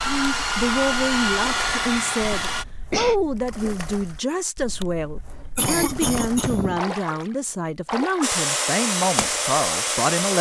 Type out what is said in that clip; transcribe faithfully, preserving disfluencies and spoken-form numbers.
The Wolverine laughed and said, "Oh, that will do just as well," and began to run down the side of the mountain. Same moment, Carl brought him a